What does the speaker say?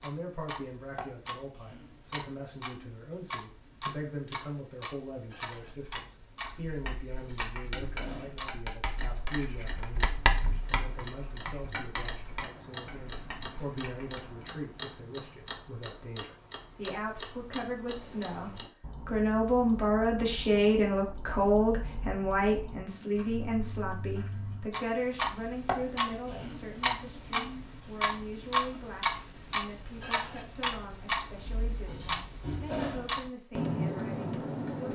on their part the Ambraciots at Ulpine sent a messenger to their own city to beg them to come with their whole levy to their assistance, fearing that the army of Eurylochus might not be able to pass through the Apennines, and that they might themselves be obliged to fight single-handed, or be unable to retreat, if they wished to, without danger. The Alps were covered with snow. Grenoble borrowed the shade and looked cold and white and sleety and sloppy. The gutters running through the middle of certain of the streets were unusually black, and the people crept along especially dismal. Many wrote in the same handwriting.